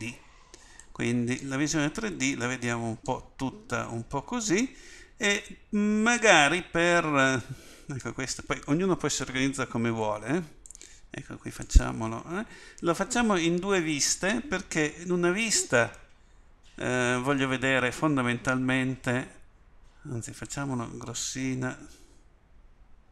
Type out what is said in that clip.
Quindi la visione 3D la vediamo un po' tutta un po' così, e magari per ecco questo, poi ognuno poi si organizza come vuole, ecco qui facciamolo, lo facciamo in due viste, perché in una vista voglio vedere fondamentalmente, anzi facciamolo grossina,